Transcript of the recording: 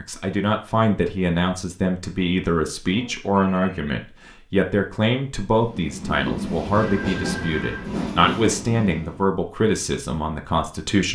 I do not find that he announces them to be either a speech or an argument, yet their claim to both these titles will hardly be disputed, notwithstanding the verbal criticism on the Constitution.